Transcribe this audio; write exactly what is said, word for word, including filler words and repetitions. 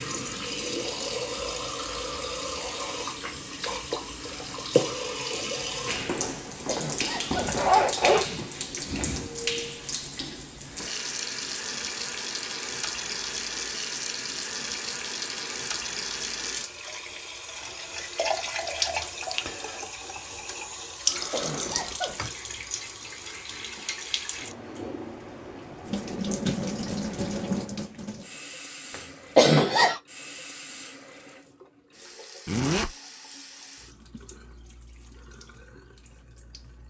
(no speech)